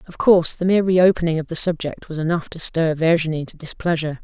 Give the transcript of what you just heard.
Of course, the mere reopening of the subject was enough to stir Virginie to displeasure.